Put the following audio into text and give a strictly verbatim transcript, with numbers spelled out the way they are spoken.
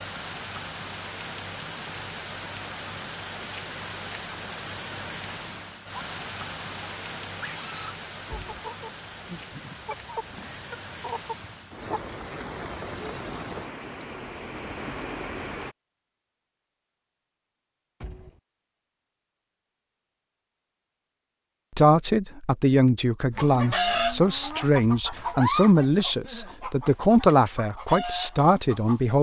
Darted at the young Duke a glance so strange and so malicious that the Comte de la Fère quite started on beholding